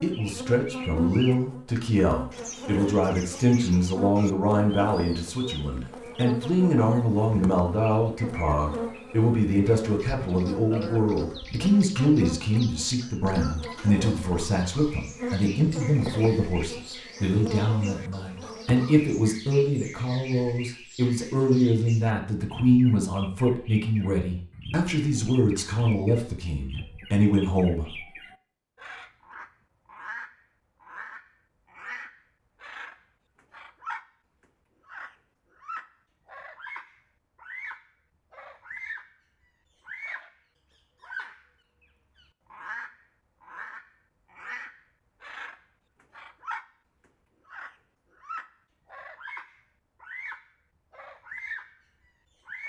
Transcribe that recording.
It will stretch from Lille to Kiel. It'll drive extensions along the Rhine Valley into Switzerland, and fleeing an arm along the Moldau to Prague. It will be the industrial capital of the old world. The king's coolies came to seek the brand, and they took the 4 sacks with them, and they emptied them before the horses. They lay down that night, and if it was early that Karl rose, it was earlier than that the queen was on foot making ready. After these words, Karl left the king, and he went home.